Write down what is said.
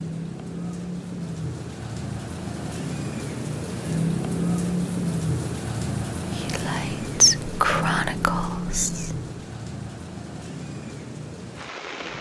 Chronicles